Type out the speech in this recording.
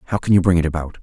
How can you bring it about?